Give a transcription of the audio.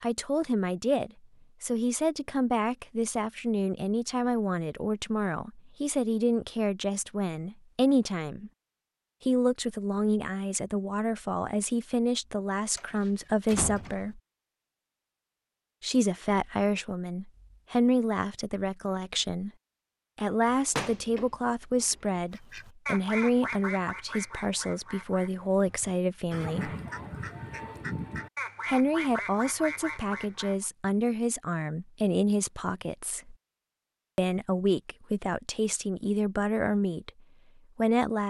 I told him I did, so he said to come back this afternoon anytime I wanted or tomorrow. He said he didn't care just when, anytime. He looked with longing eyes at the waterfall as he finished the last crumbs of his supper. She's a fat Irishwoman. Henry laughed at the recollection. At last the tablecloth was spread, and Henry unwrapped his parcels before the whole excited family. Henry had all sorts of packages under his arm and in his pockets. Been a week without tasting either butter or meat, when at last